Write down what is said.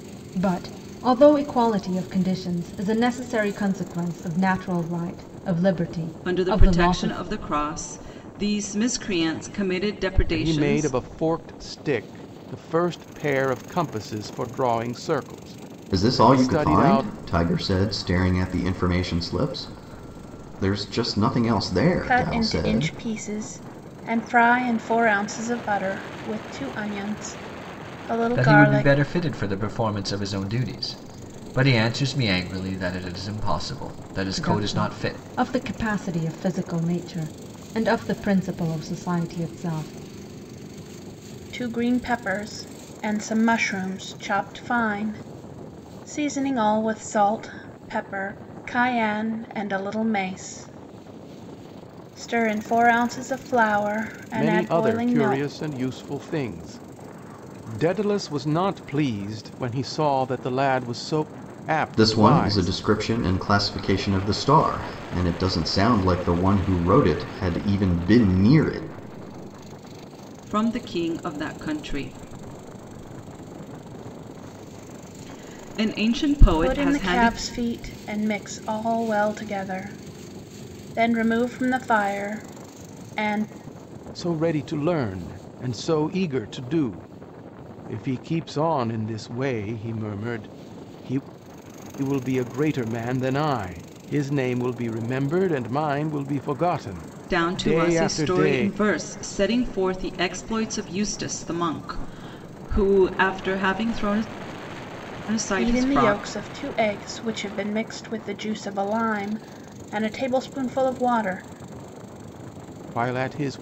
But, although equality of conditions is a necessary consequence of natural right, of liberty, under the protection of the cross, these miscreants committed depredations. He made of a forked stick the first pair of compasses for drawing circles. Is this all you could find? Tiger said, staring at the information slips. There's just nothing else there, Cut into inch pieces, and fry in 4 ounces of butter with 2 onions, a little garlic. That he would be better fitted for the performance of his own duties. But he answers me angrily that it is impossible, that his code is not fit. Of the capacity of physical nature, and of the principle of society itself. 2 green peppers, and some mushrooms chopped fine, seasoning all with salt, pepper, cayenne, and a little mace. Stir in 4 ounces of flour and add boiling milk. Many other curious and useful things. Daedalus was not pleased when he saw that the lad was so apt. This one is a description and classification of the star, and it doesn't sound like the one who wrote it had even been near it. From the king of that country. An ancient poet has handed... Put in the calf's feet and mix all well together. Then remove from the fire and... So ready to learn, and so eager to do. If he keeps on in this way, he murmured, he will be a greater man than I. His name will be remembered and mine will be forgotten. Down to us a story in verse, setting forth the exploits of Eustace the monk, who, after having thrown aside his frock... Beat in the yolks of 2 eggs, which have been mixed with the juice of a lime, and a tablespoonful of water. While at his